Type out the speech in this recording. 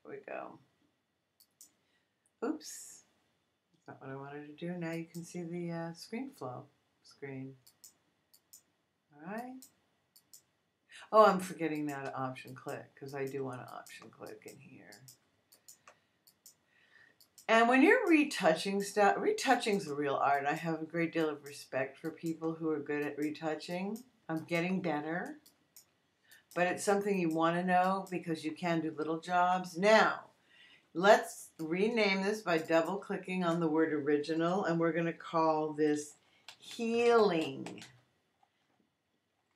Here we go. Oops. That's not what I wanted to do. Now you can see the ScreenFlow screen. All right. Oh, I'm forgetting now to option click because I do want to option click in here. And when you're retouching stuff, retouching's a real art. I have a great deal of respect for people who are good at retouching. I'm getting better. But it's something you want to know because you can do little jobs. Now, let's rename this by double-clicking on the word original, and we're going to call this healing.